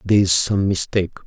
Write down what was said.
there is some mistake.